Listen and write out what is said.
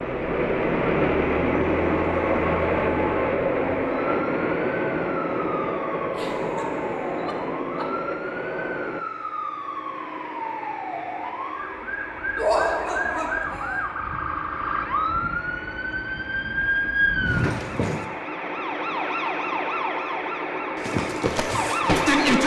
(no speech)